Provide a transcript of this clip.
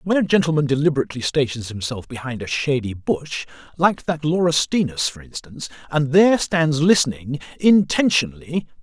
When a gentleman deliberately stations himself behind a shady bush, like that Laurustinus, for instance, and there stands listening, intentionally,